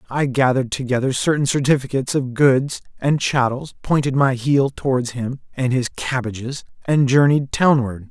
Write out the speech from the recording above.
I gathered together certain certificates of goods and chattels, pointed my heel towards him and his cabbages, and journeyed townward.